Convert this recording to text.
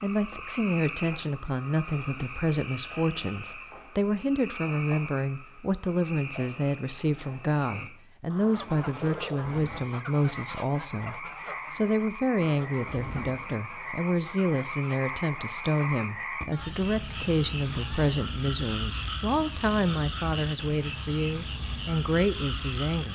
and by fixing their attention upon nothing but their present misfortunes, they were hindered from remembering what deliverances they had received from God, and those by the virtue and wisdom of Moses also. So they were very angry at their conductor, and were zealous in their attempt to stone him, as the direct occasion of their present miseries. "Long time my father has waited for you, and great was his anger.